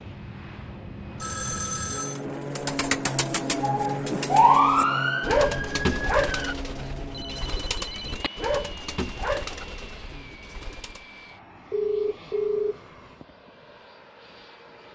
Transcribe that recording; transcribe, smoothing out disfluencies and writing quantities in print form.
(no speech)